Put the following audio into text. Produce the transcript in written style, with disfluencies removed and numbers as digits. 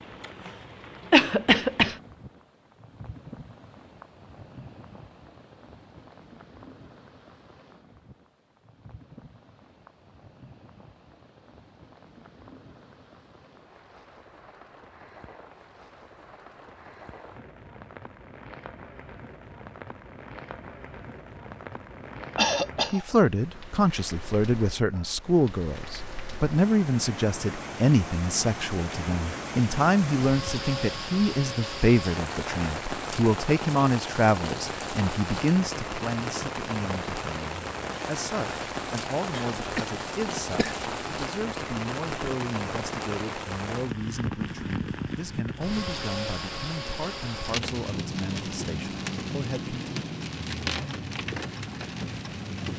He consciously flirted with certain schoolgirls, but never even suggested anything sexual to them. In time, he learns to think that he is the favorite of the tramp, who will take him on his travels, and he begins to plan secret meetings with the man. As such, and all the more because it is such, he deserves to be more thoroughly investigated and more reasonably treated. This can only be done by becoming part and parcel of its manifestation. Go ahead, continue.